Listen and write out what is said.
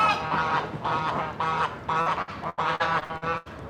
(no speech)